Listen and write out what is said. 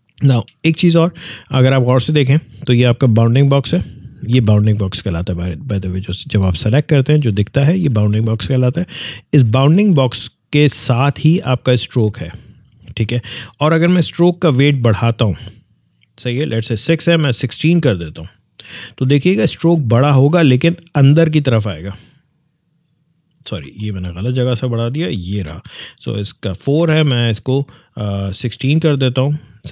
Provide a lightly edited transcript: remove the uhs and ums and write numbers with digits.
ना एक चीज़ और, अगर आप गौर से देखें तो ये आपका बाउंडिंग बॉक्स है, ये बाउंडिंग बॉक्स कहलाता है बाय द वे। जो जब आप सेलेक्ट करते हैं जो दिखता है ये बाउंडिंग बॉक्स कहलाता है। इस बाउंडिंग बॉक्स के साथ ही आपका स्ट्रोक है, ठीक है। और अगर मैं स्ट्रोक का वेट बढ़ाता हूँ, सही है, लेट्स से 6 है, मैं 16 कर देता हूँ, तो देखिएगा स्ट्रोक बड़ा होगा लेकिन अंदर की तरफ आएगा। सॉरी, ये मैंने गलत जगह से बढ़ा दिया, ये रहा। सो इसका 4 है, मैं इसको 16 कर देता हूँ।